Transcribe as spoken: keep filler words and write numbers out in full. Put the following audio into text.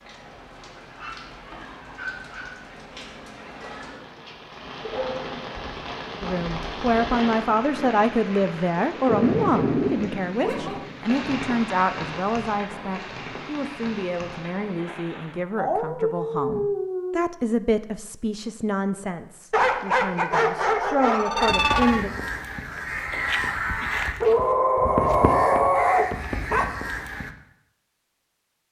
Room, whereupon my father said I could live there or on the lawn. He didn't care which. And if he turns out as well as I expect, he will soon be able to marry Lucy and give her a comfortable home. That is a bit of specious nonsense, returned the ghost, throwing a quart of ind-